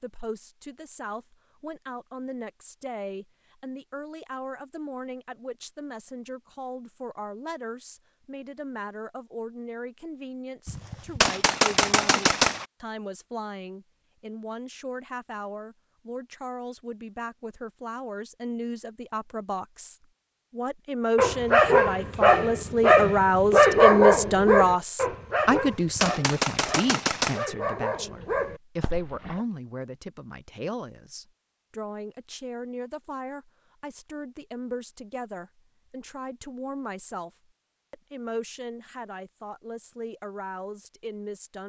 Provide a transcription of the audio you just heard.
The post to the south went out on the next day, and the early hour of the morning at which the messenger called for our letters made it a matter of ordinary convenience to write overnight. Time was flying. In one short half hour Lord Charles would be back with her flowers and news of the opera box. What emotion had I thoughtlessly aroused in Miss Dunross? "I could do something with my teeth," answered the bachelor, "if they were only where the tip of my tail is." Drawing a chair near the fire, I stirred the embers together and tried to warm myself. What emotion had I thoughtlessly aroused in Miss Dunross?